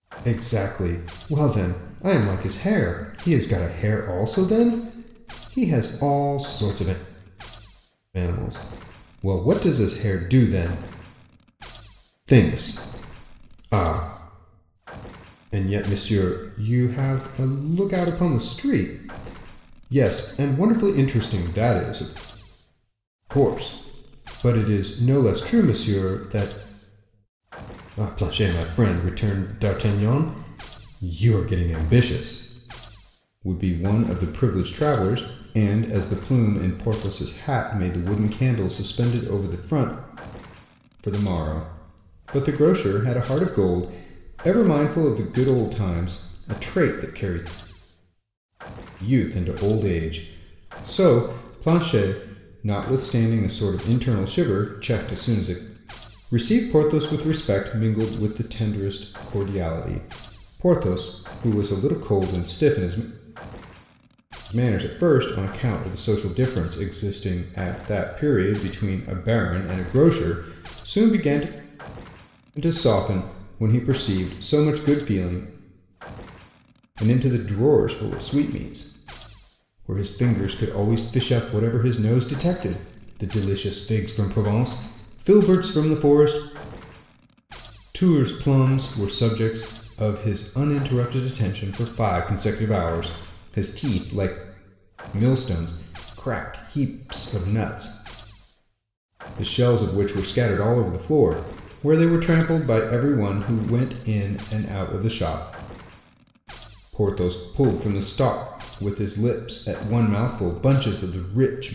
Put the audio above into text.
Exactly. Well then, I am like his hair. He has got a hair also then? He has all sorts of animals. Well, what does his hair do then? Things. Ah. And yet, monsieur, you have a look out upon the street. Yes, and wonderfully interesting that is, of course. But it is no less true, monsieur, that... Ah, Planchet, my friend, returned D'Artagnan. You are getting ambitious. Would be one of the privileged travelers, and as the plume in Porthos's hat made the wooden candle suspended over the front for the morrow. But the grocer had a heart of gold, ever mindful of the good old times, a trait that carried youth into old age. So Planchet, notwithstanding a sort of internal shiver, checked as soon as it received Porthos with respect mingled with the tenderest cordiality. Porthos, who was a little cold and stiff in his manners at first on account of the social difference existing at that period between a baron and a grocer, soon began to soften when he perceived so much good feeling, and into the drawers full of sweetmeats, where his fingers could always fish up whatever his nose detected, the delicious figs from Provence, filberts from the forest, Tours plums were subjects of his uninterrupted attention for 5 consecutive hours. His teeth, like millstones, cracked heaps of nuts, the shells of which were scattered all over the floor, where they were trampled by every one who went in and out of the shop. Porthos pulled from the stalk with his lips at one mouthful bunches of the rich